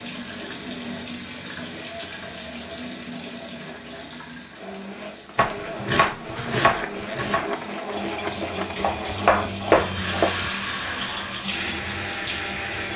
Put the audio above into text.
(no speech)